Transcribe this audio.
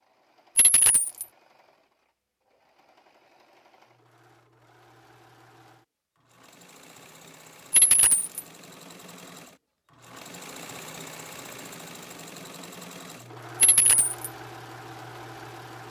(no speech)